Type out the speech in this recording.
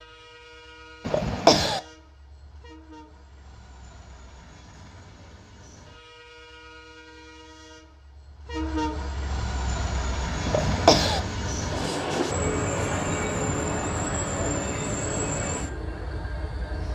(no speech)